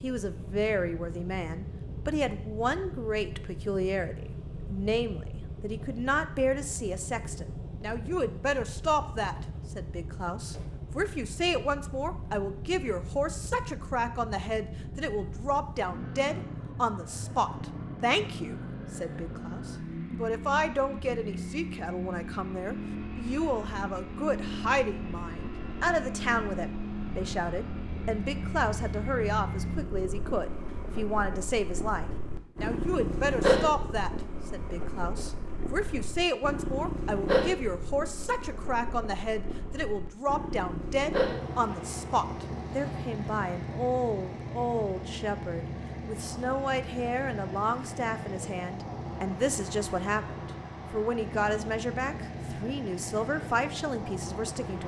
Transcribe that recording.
He was a very worthy man, but he had one great peculiarity, namely, that he could not bear to see a sexton. "Now you had better stop that," said Big Klaus, "for if you say it once more, I will give your horse such a crack on the head that it will drop down dead on the spot." "Thank you," said Big Klaus, "but if I don't get any sea cattle when I come there, you will have a good hiding, mind." "Out of the town with him," they shouted, and Big Klaus had to hurry off as quickly as he could if he wanted to save his life. "Now you had better stop that," said Big Klaus, "for if you say it once more, I will give your horse such a crack on the head that it will drop down dead on the spot." There came by an old shepherd with snow-white hair and a long staff in his hand, and this is just what happened. For when he got his measure back, 3 new silver 5-shilling pieces were sticking to